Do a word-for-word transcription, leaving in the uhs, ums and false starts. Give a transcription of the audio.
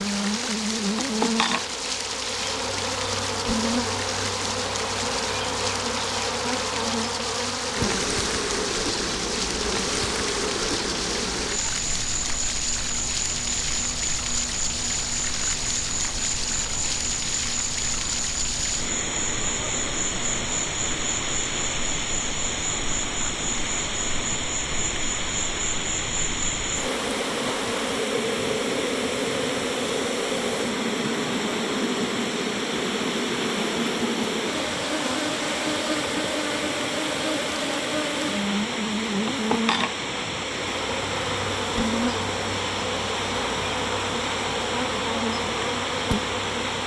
(no speech)